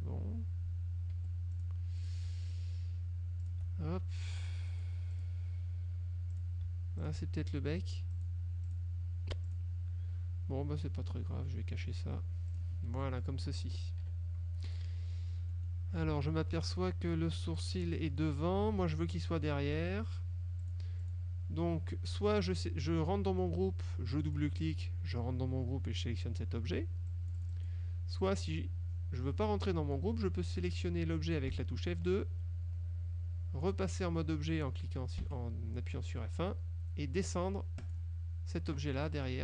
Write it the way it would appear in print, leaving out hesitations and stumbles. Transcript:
Bon. Hop. Ah, c'est peut-être le bec. Bon, bah c'est pas très grave, je vais cacher ça. Voilà, comme ceci. Alors, je m'aperçois que le sourcil est devant. Moi, je veux qu'il soit derrière. Donc, soit je rentre dans mon groupe, je double-clique, je rentre dans mon groupe et je sélectionne cet objet. Soit, si je veux pas rentrer dans mon groupe, je peux sélectionner l'objet avec la touche F2, repasser en mode objet en appuyant sur F1 et descendre cet objet-là derrière.